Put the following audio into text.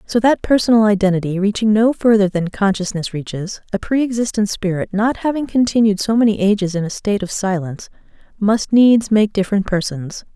So that personal identity reaching no further than consciousness reaches, a pre-existent spirit not having continued so many ages in a state of silence, must needs make different persons,